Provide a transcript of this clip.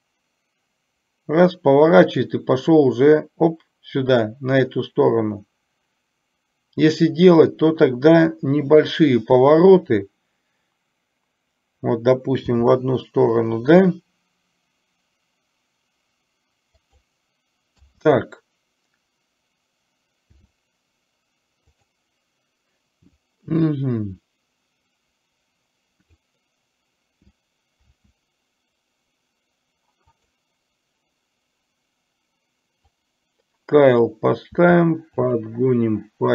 Раз, поворачивает и пошел уже сюда, на эту сторону. Если делать, то тогда небольшие повороты. Вот, допустим, в одну сторону, да? Так. Угу. Кайл поставим, подгоним.